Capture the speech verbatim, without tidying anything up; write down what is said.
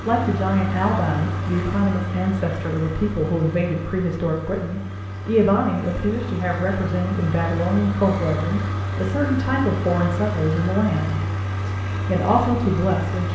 Like the giant Albine, the eponymous ancestor of the people who invaded prehistoric Britain, Eabani appears to have represented in Babylonian folk legends a certain type of foreign settlers in the land, and also to bless and